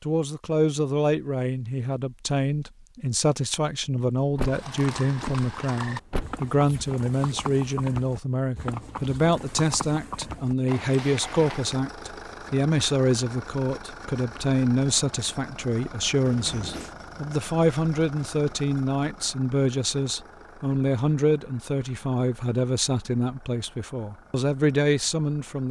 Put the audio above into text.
Towards the close of the late reign he had obtained, in satisfaction of an old debt due to him from the Crown, a grant to an immense region in North America. But about the Test Act and the Habeas Corpus Act, the emissaries of the court could obtain no satisfactory assurances. Of the 513 knights and burgesses, only 135 had ever sat in that place before. Was every day summoned from